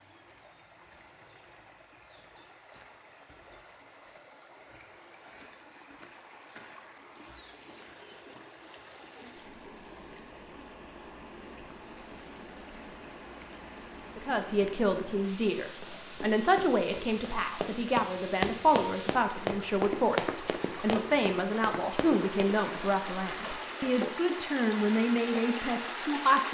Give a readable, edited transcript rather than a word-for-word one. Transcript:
Because he had killed the king's deer, and in such a way it came to pass that he gathered a band of followers about him in Sherwood Forest, and his fame as an outlaw soon became known throughout the land. He had good turn when they made Apex too hot